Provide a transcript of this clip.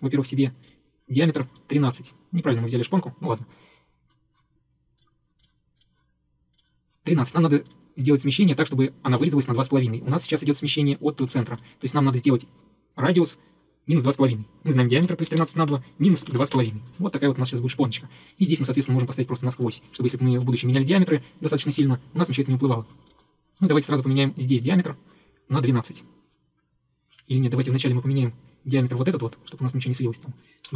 во-первых, себе диаметр 13. Неправильно мы взяли шпонку, ну ладно. 13. Нам надо сделать смещение так, чтобы она вырезалась на 2,5. У нас сейчас идет смещение от центра. То есть нам надо сделать радиус минус 2,5. Мы знаем диаметр, то есть 13 на 2, минус 2,5. Вот такая вот у нас сейчас будет шпоночка. И здесь мы, соответственно, можем поставить просто насквозь, чтобы если бы мы в будущем меняли диаметры достаточно сильно, у нас ничего это не уплывало. Ну, давайте сразу поменяем здесь диаметр на 12. Или нет, давайте вначале мы поменяем диаметр вот этот вот, чтобы у нас ничего не слилось там.